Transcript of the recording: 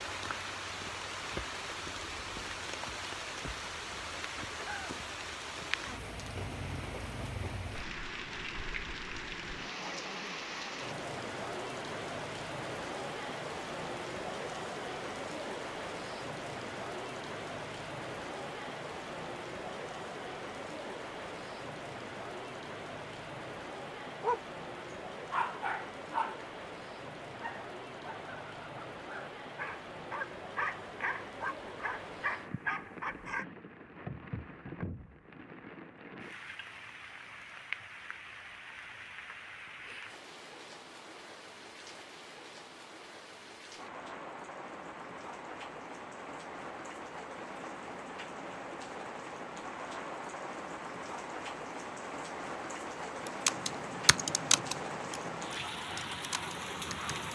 (no speech)